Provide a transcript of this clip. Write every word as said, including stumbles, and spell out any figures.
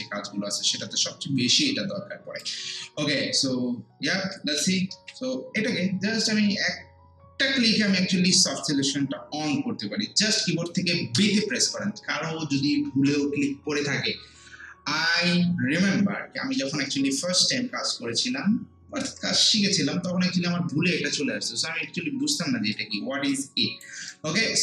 কাজগুলো আছে সেটাতে সবচেয়ে বেশি এটা দরকার পড়ে। ওকে, so yeah let's see. So এটাকে জাস্ট আমি একটা ক্লিকে আমি অ্যাকচুয়ালি সফট সিলেকশনটা অন করতে পারি। জাস্ট কিবোর্ড থেকে বিতে প্রেস করেন, কারো যদি ভুলেও ক্লিক করে থাকে। আই রিমেম্বার আমি যখন অ্যাকচুয়ালি ফার্স্ট টাইম কাজ করেছিলাম, কাজ শিখেছিলাম, তখন অ্যাকচুয়ালি আমার ভুলে এটা চলে আসছে। সো আমি অ্যাকচুয়ালি বুঝতাম না যে এটা কি, হোয়াট ইজ ইট। ওকে।